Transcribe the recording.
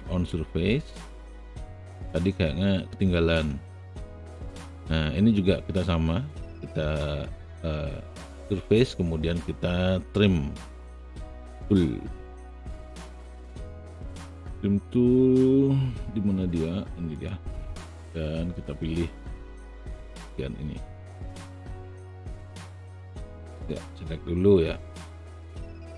on surface. Tadi kayaknya ketinggalan. Nah ini juga kita sama, kita surface kemudian kita trim tool. Trim tool di mana dia? Ini dia. Dan kita pilih bagian ini. Ya, select dulu ya.